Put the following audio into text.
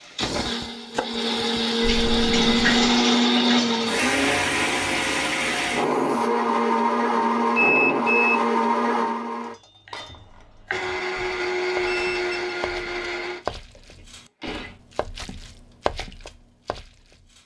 (no speech)